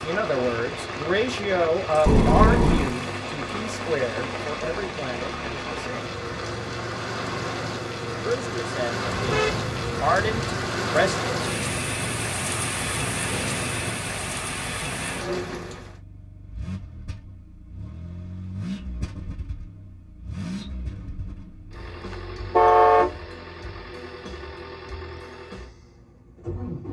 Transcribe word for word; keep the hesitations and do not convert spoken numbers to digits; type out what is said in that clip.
In other words, the ratio of r cubed to p squared for every planet is the same. First we said the ardent restless.